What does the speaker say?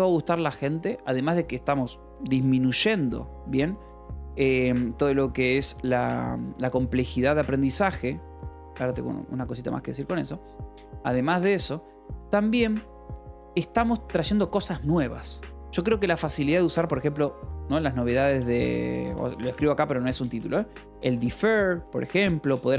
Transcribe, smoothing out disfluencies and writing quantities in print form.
va a gustar la gente, además de que estamos disminuyendo, ¿bien? Todo lo que es la complejidad de aprendizaje. Ahora tengo una cosita más que decir con eso. Además de eso, también estamos trayendo cosas nuevas. Yo creo que la facilidad de usar, por ejemplo, ¿no? Las novedades de... Lo escribo acá, pero no es un título, ¿eh? El defer, por ejemplo, poder